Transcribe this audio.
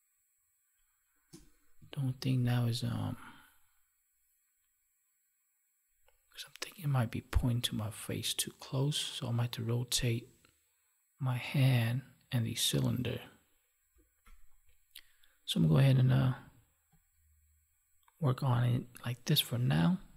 Don't think that was because I'm thinking it might be pointing to my face too close, so I might have to rotate my hand and the cylinder. So I'm gonna go ahead and work on it like this for now.